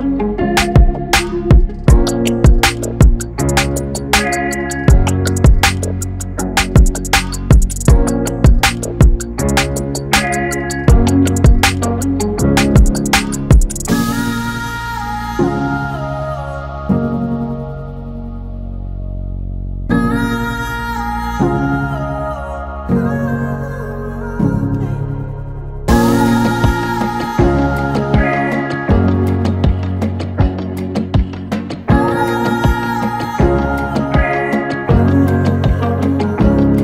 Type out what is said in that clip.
(no speech)